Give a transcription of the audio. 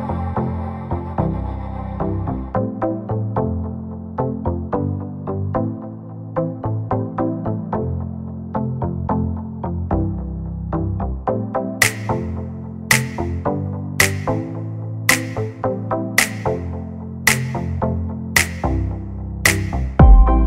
(no speech)